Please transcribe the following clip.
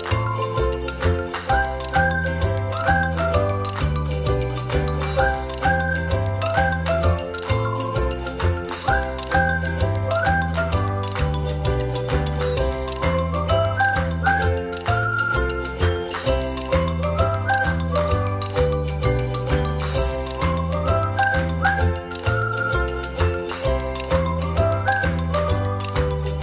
(no speech)